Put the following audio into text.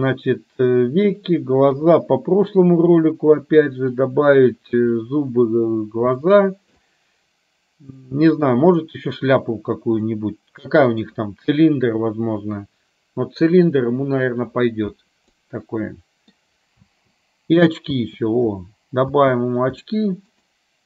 Значит, веки, глаза. По прошлому ролику опять же добавить зубы, глаза. Не знаю, может еще шляпу какую-нибудь. Какая у них там? Цилиндр, возможно. Вот цилиндр ему, наверное, пойдет. Такое. И очки еще. О, добавим ему очки.